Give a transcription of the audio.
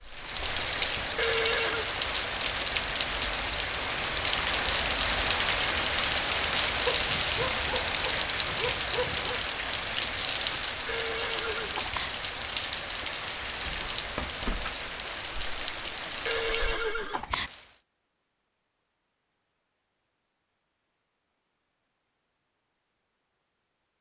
(no speech)